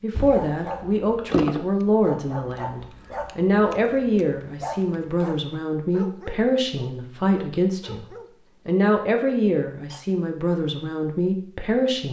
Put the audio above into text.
Before that, we oak trees were lords in the land, and now every year I see my brothers around me perishing in the fight against you.